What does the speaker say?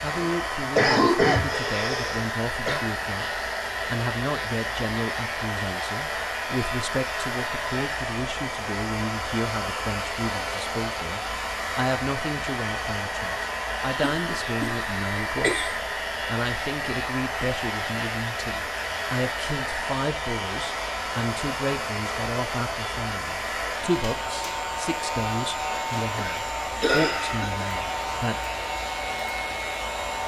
Having looked through the notes copied today that went off at 3 o'clock, and have not yet General Acton's answer, with respect to what the court would wish you to do when you hear how the French will be disposed of, I have nothing to write by the chat. I dined this morning at 9 o'clock, and I think it agreed better with me than tea. I have killed 5 boars, and 2 great ones got off after firing. 2 bucks, 6 guns, and a hare. 14 men. That